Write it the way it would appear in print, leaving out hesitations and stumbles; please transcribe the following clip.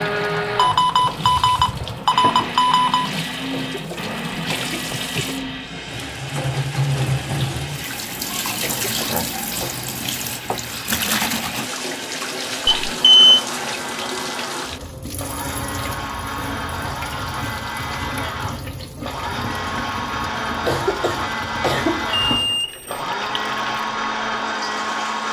(no speech)